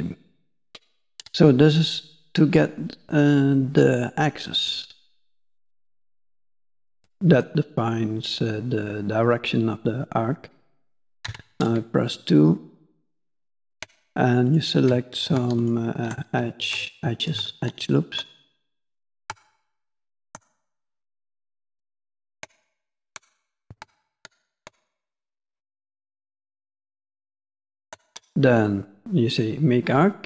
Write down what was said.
So this is to get the axis that defines the direction of the arc. Now I press 2 and you select some edge loops. Then you say make arc.